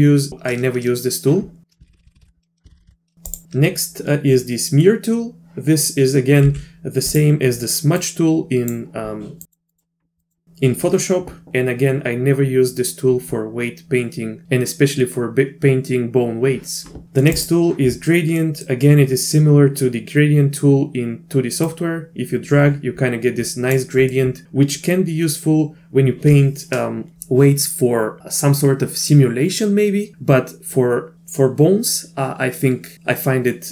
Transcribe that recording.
I never use this tool. Next is the smear tool. This is again the same as the smudge tool in Photoshop, and again I never use this tool for weight painting, and especially for painting bone weights. The next tool is gradient. Again, it is similar to the gradient tool in 2D software. If you drag, you kind of get this nice gradient, which can be useful when you paint weights for some sort of simulation maybe, but for bones, I find it